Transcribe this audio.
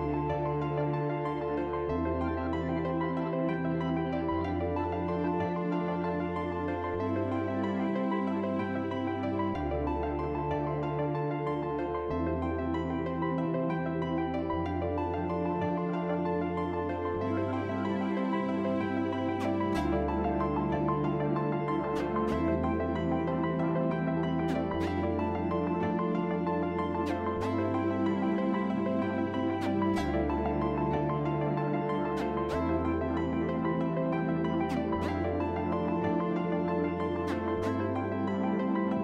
(no speech)